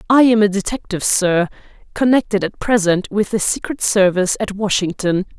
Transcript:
I am a detective, sir, connected at present with the Secret Service at Washington.